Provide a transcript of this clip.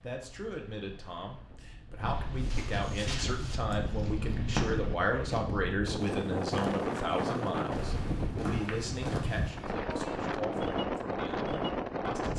That's true, admitted Tom. But how can we pick out any certain time when we can be sure that wireless operators within a zone of 1,000 miles will be listening to catch clips which call for help from the enemy?